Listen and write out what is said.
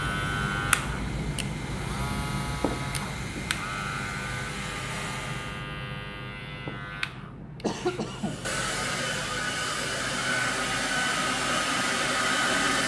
(no speech)